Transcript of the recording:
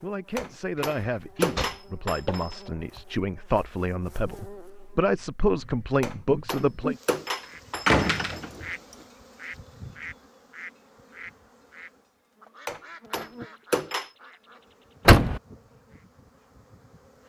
"Well, I can't say that I have either," replied Demosthenes, chewing thoughtfully on the pebble. "But I suppose complaint books are the place."